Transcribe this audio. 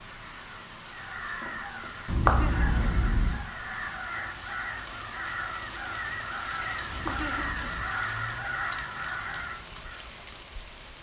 (no speech)